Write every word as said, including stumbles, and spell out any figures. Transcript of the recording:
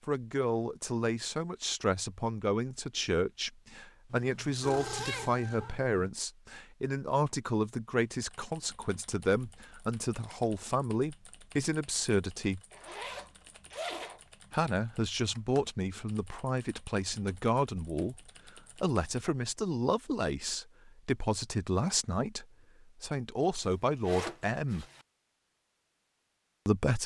for a girl to lay so much stress upon going to church, and yet resolved to defy her parents in an article of the greatest consequence to them and to the whole family, is an absurdity. Hannah has just brought me from the private place in the garden wall a letter from Mister Lovelace, deposited last night, signed also by Lord M. The better